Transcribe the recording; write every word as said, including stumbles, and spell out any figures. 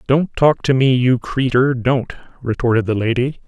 "Don't talk to me, you creetur, don't," retorted the lady.